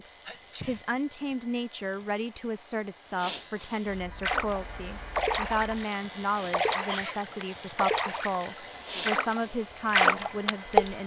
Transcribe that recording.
his untamed nature ready to assert itself for tenderness or cruelty, without a man's knowledge of the necessity for self-control, where some of his kind would have been in